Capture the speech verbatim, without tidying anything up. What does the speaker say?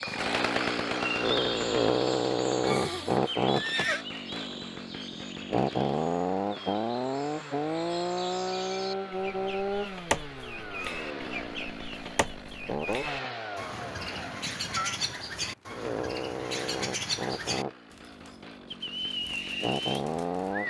Oh,